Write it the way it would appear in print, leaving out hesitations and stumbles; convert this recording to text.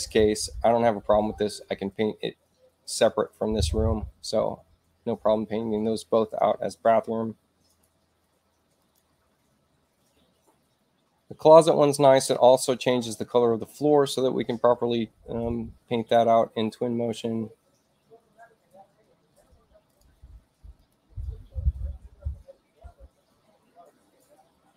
case, I don't have a problem with this. I can paint it separate from this room, so no problem painting those both out as bathroom. The closet one's nice. It also changes the color of the floor so that we can properly paint that out in Twinmotion.